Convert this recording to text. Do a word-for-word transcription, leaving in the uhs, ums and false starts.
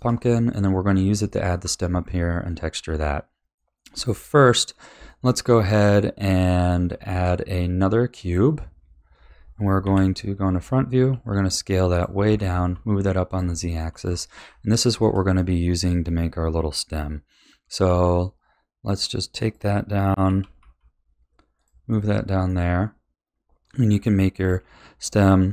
pumpkin, and then we're going to use it to add the stem up here and texture that. So first, let's go ahead and add another cube. And we're going to go into front view. We're going to scale that way down, move that up on the z-axis, and this is what we're going to be using to make our little stem. So let's just take that down, move that down there, and you can make your stem